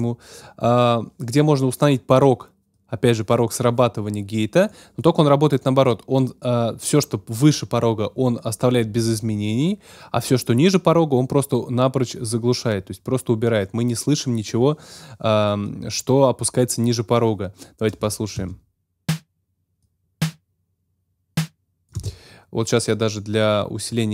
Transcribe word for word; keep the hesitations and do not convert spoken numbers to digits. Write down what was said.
где можно установить порог, опять же, порог срабатывания гейта, но только он работает наоборот. Он э, все, что выше порога, он оставляет без изменений, а все, что ниже порога, он просто напрочь заглушает, то есть просто убирает. Мы не слышим ничего, э, что опускается ниже порога. Давайте послушаем. Вот сейчас я даже для усиления